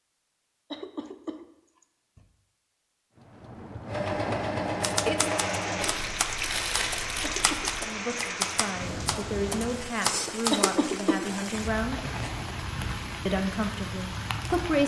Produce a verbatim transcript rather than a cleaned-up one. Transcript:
It looks at the side, but there is no path through water to the happy hunting ground. It uncomfortably. Hook race